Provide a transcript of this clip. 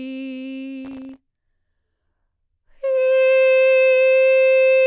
(no speech)